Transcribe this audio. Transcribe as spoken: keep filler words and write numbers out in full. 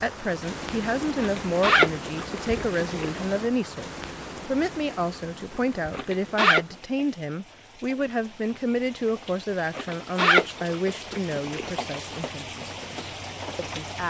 At present, he hasn't enough moral energy to take a resolution of any sort. Permit me also to point out that if I had detained him, we would have been committed to a course of action on which I wish to know your precise intentions."